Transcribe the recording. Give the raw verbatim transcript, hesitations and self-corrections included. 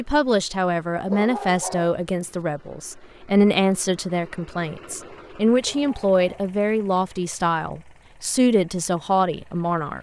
He published, however, a manifesto against the rebels, and an answer to their complaints, in which he employed a very lofty style, suited to so haughty a monarch.